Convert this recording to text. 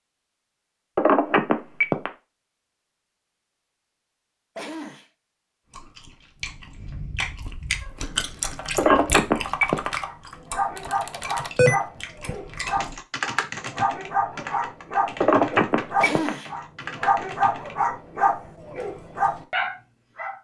(no speech)